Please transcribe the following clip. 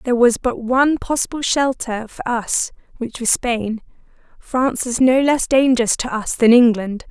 There was but one possible shelter for us, which was Spain. France is no less dangerous to us than England.